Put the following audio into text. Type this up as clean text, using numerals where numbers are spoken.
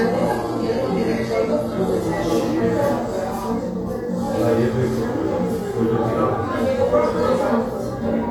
(no speech)